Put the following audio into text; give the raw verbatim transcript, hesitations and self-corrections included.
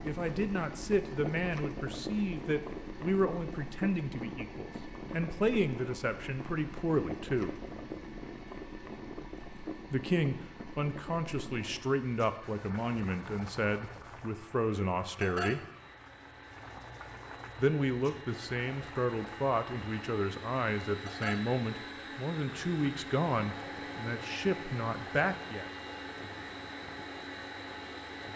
If I did not sit, the man would perceive that we were only pretending to be equals, and playing the deception pretty poorly, too. The king unconsciously straightened up like a monument and said, with frozen austerity, "Then we looked the same startled thought into each other's eyes at the same moment, more than two weeks gone, and that ship not back yet."